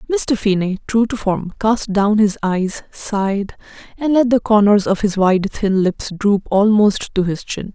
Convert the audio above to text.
Mr. Finney, true to form, cast down his eyes, sighed, and let the corners of his wide, thin lips droop almost to his chin.